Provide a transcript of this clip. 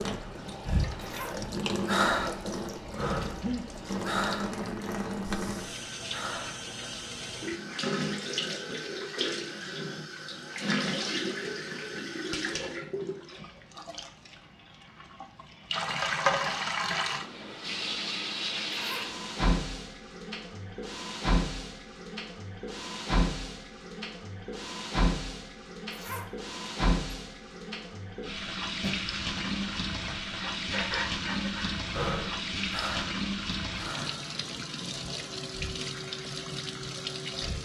(no speech)